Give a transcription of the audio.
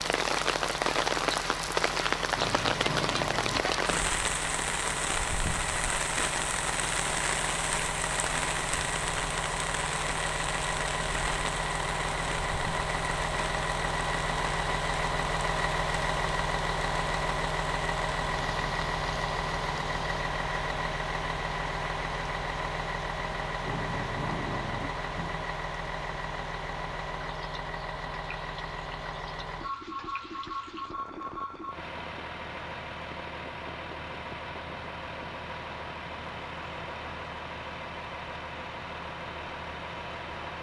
(no speech)